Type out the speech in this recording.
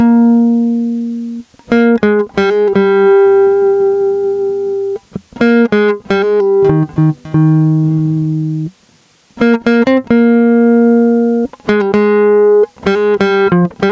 (no speech)